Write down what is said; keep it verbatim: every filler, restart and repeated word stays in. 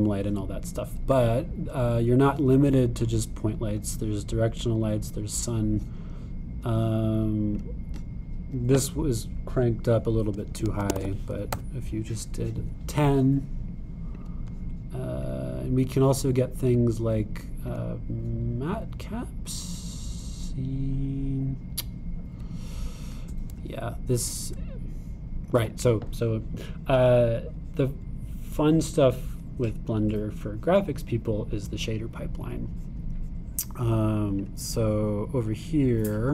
light and all that stuff. But uh, you're not limited to just point lights. There's directional lights, there's sun. Um, this was cranked up a little bit too high, but if you just did ten, uh, and we can also get things like uh, matte caps. Yeah, this, right, so, so uh, the fun stuff with Blender for graphics people is the shader pipeline. Um, so over here,